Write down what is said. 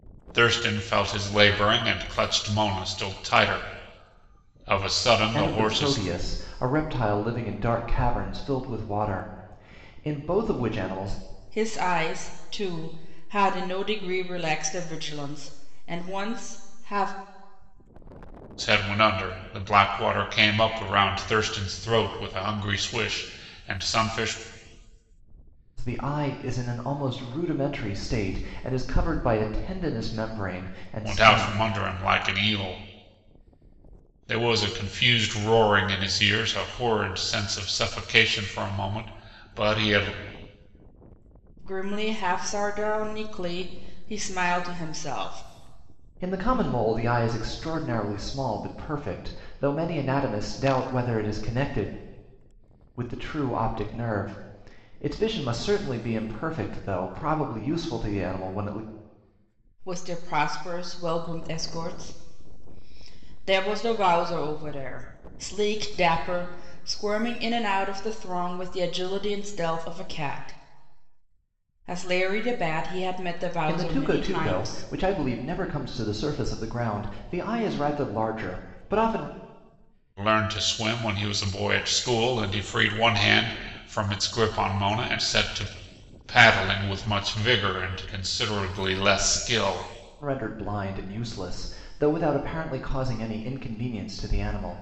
Thurston felt his laboring and clutched Mona still tighter. Of a sudden the horses... Proteus, a reptile living in dark caverns filled with water. In both of which animals... His eyes, too, had in no degree relaxed their vigilance, and once, half... His head went under, the black water came up around Thurston's throat with a hungry swish, and Sunfish... The eye is in an almost rudimentary state and is covered by a tendinous membrane and went out from under him like an eel. There was a confused roaring in his ears, a horrid sense of suffocation for a moment, but he had... Grimly, half sardonically, he smiled to himself. In the common mole, the eye is extraordinarily small but perfect, though many anatomists doubt whether it is connected with the true optic nerve. Its vision must certainly be imperfect, though probably useful to the animal when it... Was their prosperous, well-groomed escorts? There was the Wowzer over there, sleek, dapper, squirming in and out of the throng with the agility and stealth of a cat. As Larry the Bat, he had met the Wowzer many times. In the Tuco, which I believe never comes to the surface of the ground, the eye is rather larger, but often... Learned to swim when he was a boy at school, and he freed one hand from its grip on Mona and set to paddling with much vigor and considerably less skill. Rendered blind and useless, though without apparently causing any inconvenience to the animal.